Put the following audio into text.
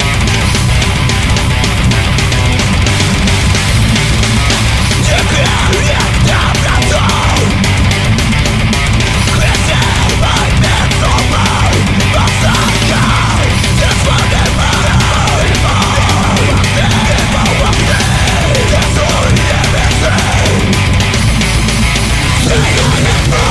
(no speech)